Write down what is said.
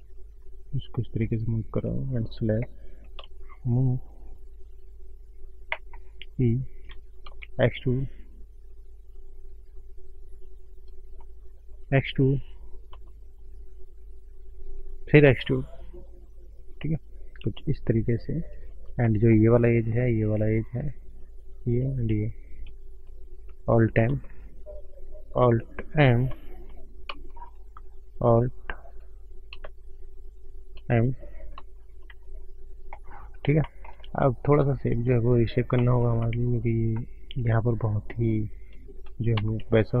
इसको इस तरीके से मूव करो and slash move E extrude फिर एक्सट्रूड, ठीक है, कुछ इस तरीके से। एंड जो ये वाला एज है, ये वाला एज है, ये एंड ये ऑल्ट एम ठीक है। अब थोड़ा सा शेप जो है वो रीशेप करना होगा हमारे लिए, क्योंकि यहाँ पर बहुत ही जो है वो वैसा